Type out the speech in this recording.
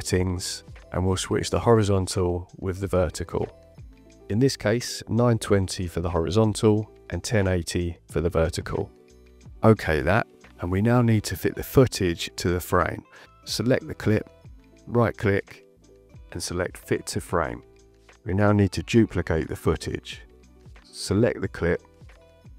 settings, and we'll switch the horizontal with the vertical. In this case, 920 for the horizontal and 1080 for the vertical. OK that, and we now need to fit the footage to the frame. Select the clip, right click, and select Fit to Frame. We now need to duplicate the footage. Select the clip,